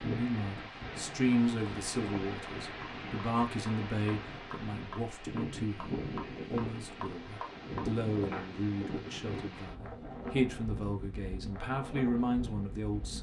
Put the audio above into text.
Bloody mud streams over the silver waters. The bark is in the bay that might waft it into almost with a glow in a rude, unsheltered valley, hid from the vulgar gaze, and powerfully reminds one of the old